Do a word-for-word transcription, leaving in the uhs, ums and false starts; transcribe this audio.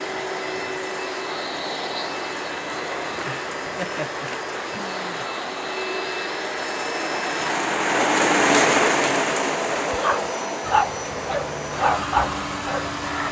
(no speech)